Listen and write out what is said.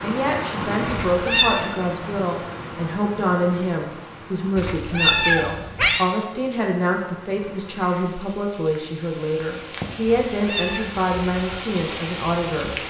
And yet she finds a broken heart in God's will, and hoped on in Him whose mercy cannot fail. Augustine had announced the faith of his childhood publicly, she heard later. He had been entered by the Mamertines as an auditor.